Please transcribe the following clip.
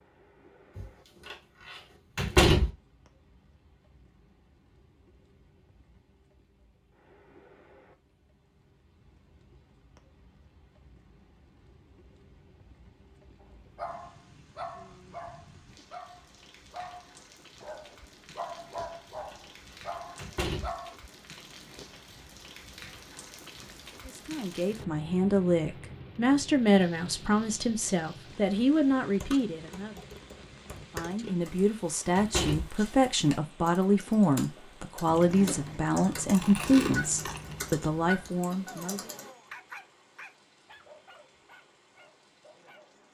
I gave my hand a lick. Master Meadowmouse promised himself that he would not repeat it another. Find in the beautiful statue perfection of bodily form, the qualities of balance and completeness, with the life-warm,